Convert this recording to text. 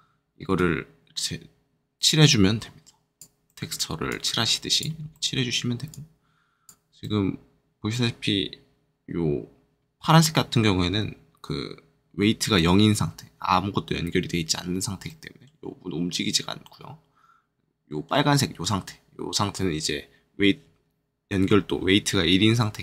이거를 칠해주면 됩니다. 텍스처를 칠하시듯이 칠해주시면 되고, 지금 보시다시피 요 파란색 같은 경우에는 그 웨이트가 0인 상태, 아무것도 연결이 되어 있지 않는 상태이기 때문에 요 부분 움직이지가 않고요. 요 빨간색 요 상태는 이제 웨이트가 1인 상태